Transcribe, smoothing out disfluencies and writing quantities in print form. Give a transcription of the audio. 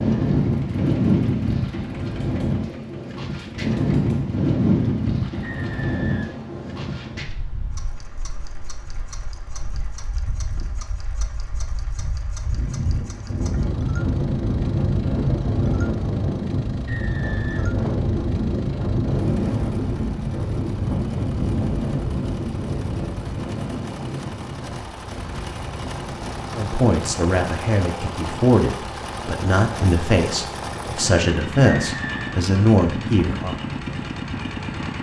Points the Rappahannock can be forded, but not in the face of such a defense as the North Piedmont.